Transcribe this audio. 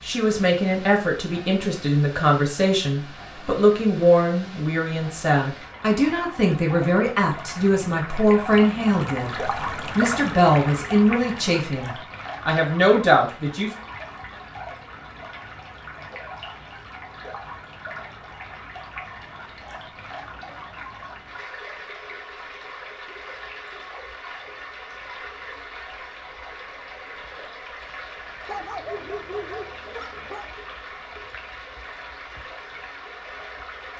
She was making an effort to be interested in the conversation, but looking worn, weary, and sad. "I do not think they were very apt to do as my poor friend Hale did." Mr. Bell was inwardly chafing. "I have no doubt that you..."